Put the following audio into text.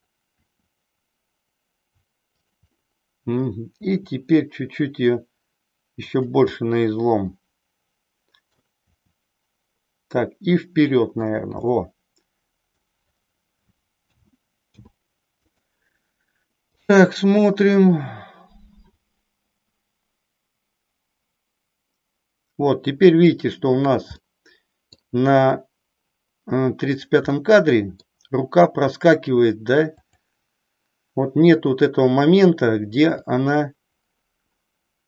И теперь чуть-чуть ее еще больше на излом. Так, и вперед, наверное. Во. Так, смотрим. Вот, теперь видите, что у нас на 35-м кадре рука проскакивает, да? Вот нет вот этого момента, где она